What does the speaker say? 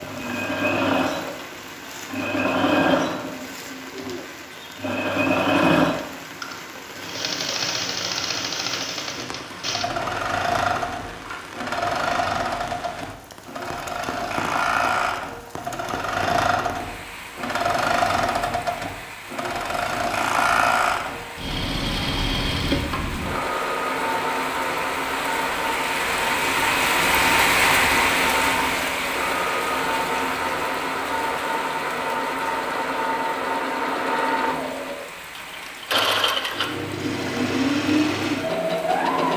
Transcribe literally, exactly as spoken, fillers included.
(no speech)